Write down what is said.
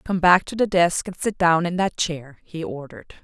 "Come back to the desk and sit down in that chair," he ordered.